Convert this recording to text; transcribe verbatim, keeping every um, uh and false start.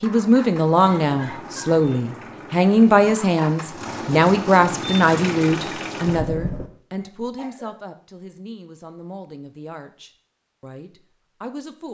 He was moving along now, slowly, hanging by his hands. Now he grasped an ivy root, another, and pulled himself up till his knee was on the moulding of the arch. "Right, I was a fool.